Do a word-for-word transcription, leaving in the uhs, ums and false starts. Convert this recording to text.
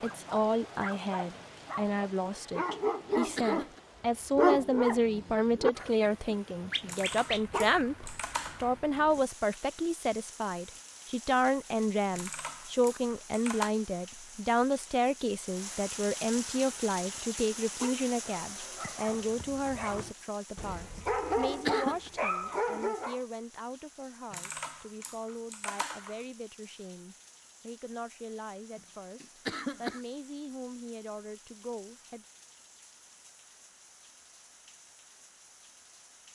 It's all I had, and I've lost it, he said, as soon as the misery permitted clear thinking. Get up and tramp. Torpenhow was perfectly satisfied. She turned and ran, choking and blinded, down the staircases that were empty of life to take refuge in a cab and go to her house across the park. Maisie watched him, and her fear went out of her heart to be followed by a very bitter shame. He could not realize at first that Maisie, whom he had ordered to go, had